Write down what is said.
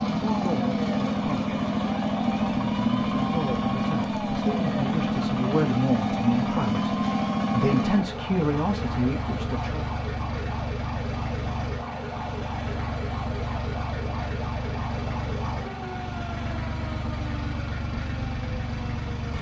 word more to mankind, and the intense curiosity which the